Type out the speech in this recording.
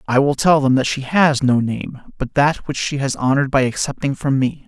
I will tell them that she has no name, but that which she has honored by accepting from me.